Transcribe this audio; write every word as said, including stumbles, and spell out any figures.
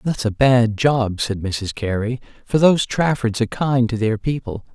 "That's a bad job," said Missus Carey, "for those Traffords are kind to their people,